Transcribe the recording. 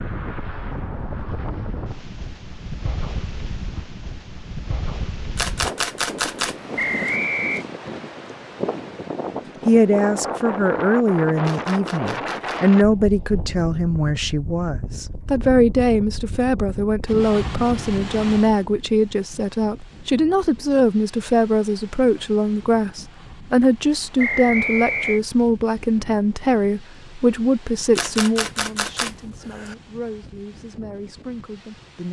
He had asked for her earlier in the evening, and nobody could tell him where she was. That very day, Mr. Fairbrother went to Lowick Parsonage on the nag which he had just set up. She did not observe Mr. Fairbrother's approach along the grass, and had just stooped down to lecture a small black and tan terrier, which would persist in walking on the sheet and smelling its rose leaves as Mary sprinkled them.